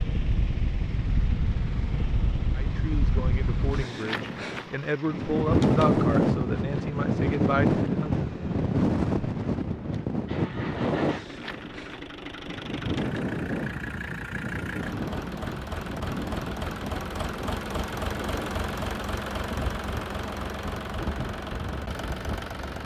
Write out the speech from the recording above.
Going into Fording Bridge, and Edward pulled up the dog cart so that Nancy might say goodbye to him.